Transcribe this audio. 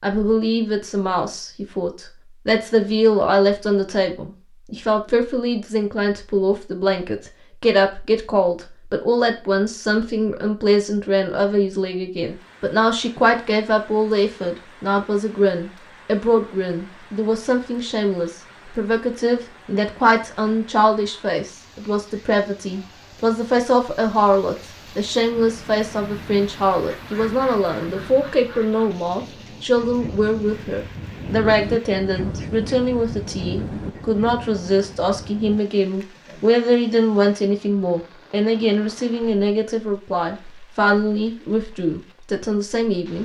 I believe it's a mouse, he thought. That's the veal I left on the table. He felt fearfully disinclined to pull off the blanket, get up, get cold, but all at once something unpleasant ran over his leg again. But now she quite gave up all the effort. Now it was a grin, a broad grin. There was something shameless, provocative in that quite unchildish face. It was depravity. It was the face of a harlot, the shameless face of a French harlot. He was not alone. The 4K Pronomar children were with her. The ragged attendant, returning with the tea, could not resist asking him again whether he didn't want anything more, and again receiving a negative reply, finally withdrew. That on the same evening,